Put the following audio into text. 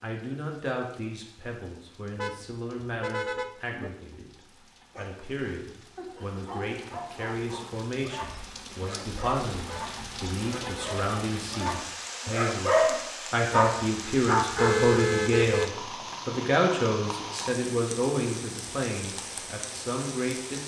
I do not doubt these pebbles were in a similar manner aggregated at a period when the great Calcareous formation was deposited beneath the surrounding sea. Maybe, I thought the appearance foreboded a gale, but the gauchos said it was owing to the plain at some great distance